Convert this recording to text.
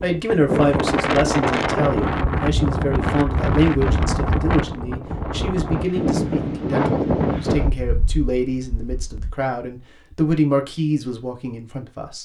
I had given her 5 or 6 lessons in Italian, and as she was very fond of that language and studied diligently, she was beginning to speak. Gentleman was taking care of 2 ladies in the midst of the crowd, and the witty Marquise was walking in front of us.